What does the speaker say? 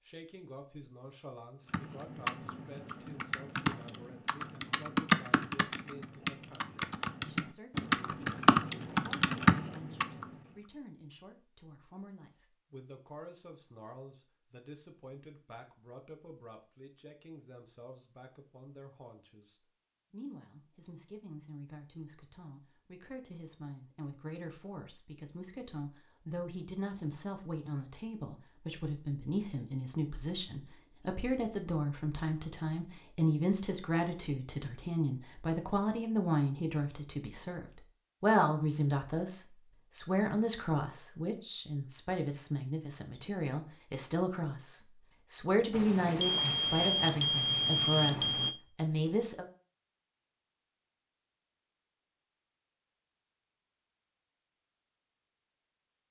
Shaking off his nonchalance, he got up, stretched himself elaborately, and trotted back briskly into the pantry. "Chief, sir, see that all sorts of adventures return, in short, to our former life." With a chorus of snarls, the disappointed pack brought up abruptly, checking themselves back upon their haunches. Meanwhile, his misgivings in regard to Mousqueton recurred to his mind, and with greater force, because Mousqueton, though he did not himself wait on the table, which would have been beneath him in his new position, appeared at the door from time to time, and evinced his gratitude to D'Artagnan by the quality of the wine he directed to be served. "Well," resumed Athos, "swear on this cross, which, in spite of its magnificent material, is still a cross. Swear to be united in spite of everything and forever, and may this